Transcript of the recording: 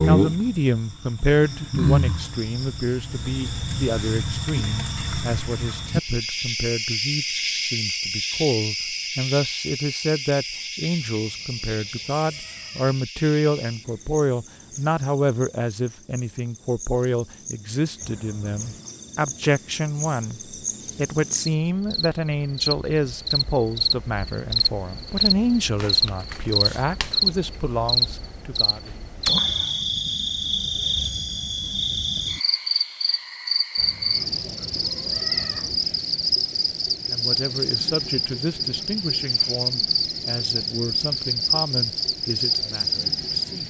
Now the medium compared to one extreme appears to be the other extreme, as what is tepid compared to heat seems to be cold, and thus it is said that angels compared to God are material and corporeal, not however as if anything corporeal existed in them. Objection 1. It would seem that an angel is composed of matter and form. But an angel is not pure act, for this belongs to God. And whatever is subject to this distinguishing form, as it were something common, is its matter and seat.